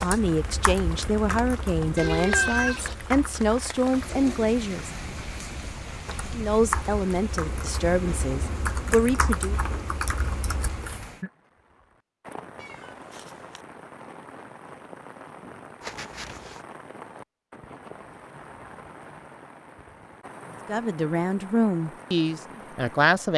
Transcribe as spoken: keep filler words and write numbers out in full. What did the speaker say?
On the exchange, there were hurricanes and landslides, and snowstorms and glaciers. Those elemental disturbances were reproduced. Discovered the round room. Cheese and a glass of